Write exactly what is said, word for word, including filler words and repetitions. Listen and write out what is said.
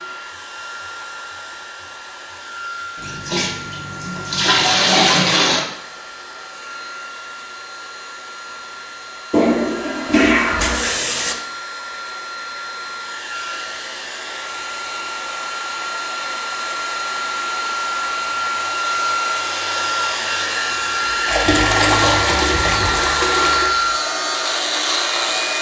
(no speech)